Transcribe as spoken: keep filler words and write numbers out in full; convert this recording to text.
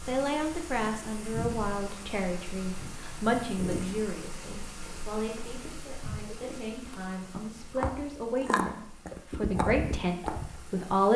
They lay on the grass under a wild cherry tree, munching luxuriously, while they feasted their eyes at the same time on the splendors awaiting them, for the great tent, with all